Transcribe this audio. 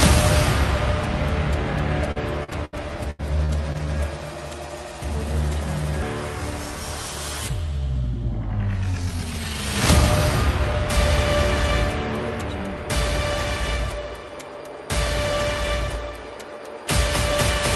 (no speech)